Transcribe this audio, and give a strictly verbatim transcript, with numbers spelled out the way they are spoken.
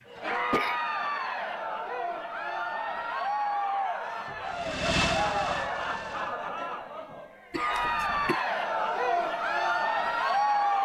(no speech)